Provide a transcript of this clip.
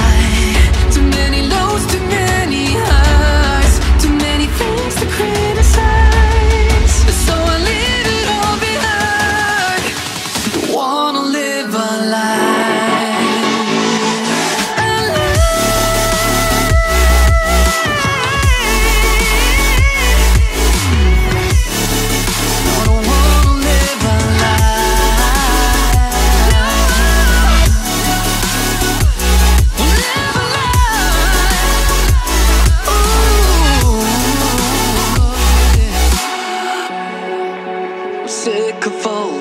Too many lows, too many highs, too many things to criticize, so I leave it all behind. Wanna live a life. Sick of all